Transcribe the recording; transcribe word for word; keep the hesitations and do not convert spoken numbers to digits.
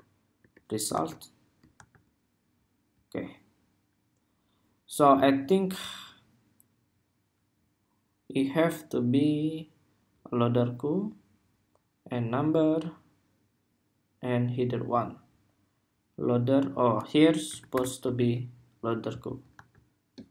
result. Okay, so I think it have to be loaderku and number and header one. Loader, oh, here's supposed to be loaderku.